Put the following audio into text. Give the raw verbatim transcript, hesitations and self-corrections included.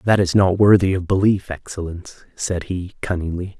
"That is not worthy of belief, Excellence," said he, cunningly.